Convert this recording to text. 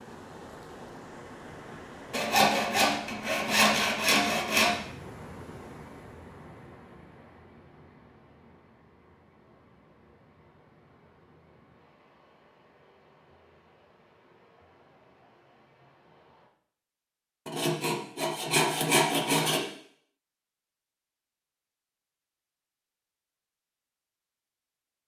(no speech)